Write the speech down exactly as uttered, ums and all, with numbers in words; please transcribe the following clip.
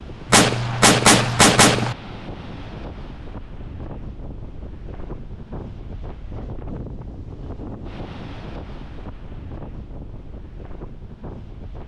(no speech)